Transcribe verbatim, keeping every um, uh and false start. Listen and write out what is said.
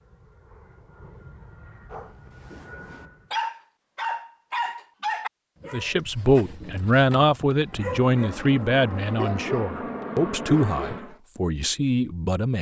the ship's boat and ran off with it to join the three bad men on shore. Hope's too high, for ye see but a man.